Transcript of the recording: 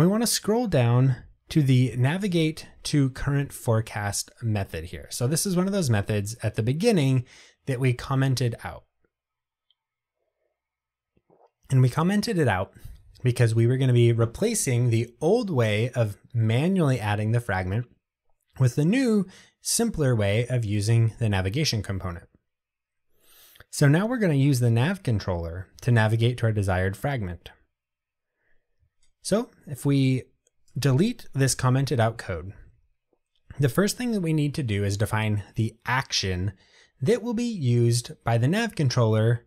We want to scroll down to the navigate to current forecast method here. So this is one of those methods at the beginning that we commented out. And we commented it out because we were going to be replacing the old way of manually adding the fragment with the new, simpler way of using the navigation component. So now we're going to use the nav controller to navigate to our desired fragment. So if we delete this commented out code, the first thing that we need to do is define the action that will be used by the nav controller